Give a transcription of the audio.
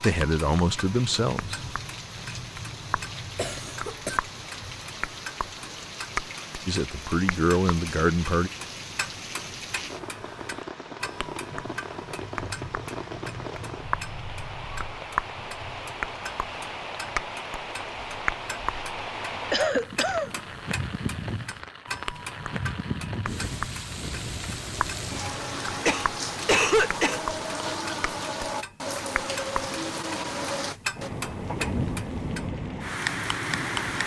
They had it almost to themselves. Is it the pretty girl in the garden party?